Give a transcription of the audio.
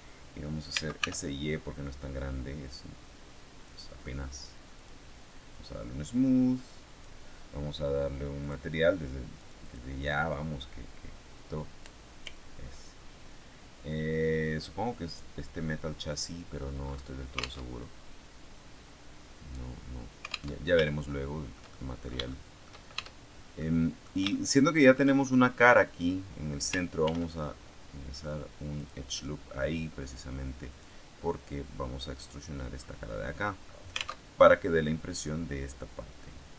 y vamos a hacer ese Y porque no es tan grande, es apenas. Vamos a darle un smooth, vamos a darle un material desde ya, vamos, que esto es, supongo que es este metal chassis, pero no estoy del todo seguro. Ya veremos luego el material. Y siendo que ya tenemos una cara aquí en el centro, vamos a ingresar un edge loop ahí precisamente, porque vamos a extrusionar esta cara de acá para que dé la impresión de esta parte.